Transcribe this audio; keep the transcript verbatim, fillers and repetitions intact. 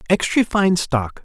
Extrifine stock